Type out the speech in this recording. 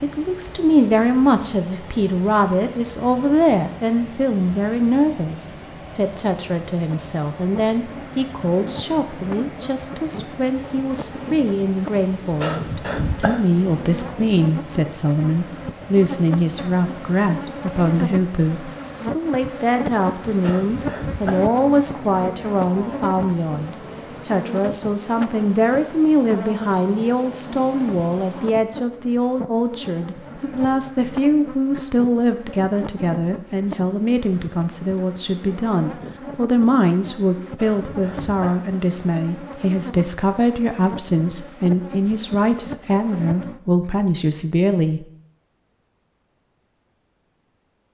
It looks to me very much as if Peter Rabbit is over there and feeling very nervous," said Chatterer to himself, and then he called sharply, just as when he was free in the Green Forest. "Tell me of this queen," said Solomon, loosening his rough grasp upon the Hoopoe. So late that afternoon, when all was quiet around the farmyard, Chatterer saw something very familiar behind the old stone wall at the edge of the old orchard. At last the few who still lived gathered together and held a meeting to consider what should be done, for their minds were filled with sorrow and dismay. "He has discovered your absence, and in his righteous anger will punish you severely."